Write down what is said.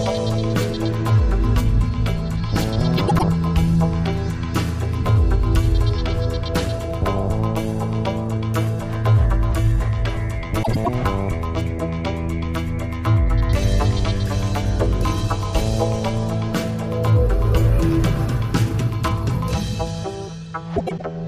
(no speech)